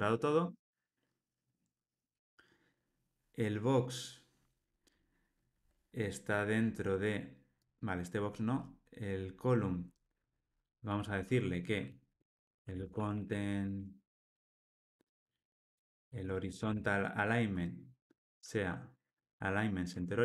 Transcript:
Dado todo, el box está dentro de... Vale, este box no. El column, vamos a decirle que el content, el horizontal alignment sea alignment center